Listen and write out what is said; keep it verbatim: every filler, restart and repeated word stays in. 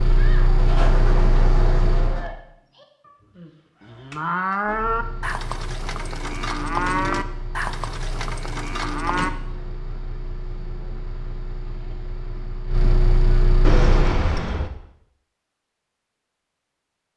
(no speech)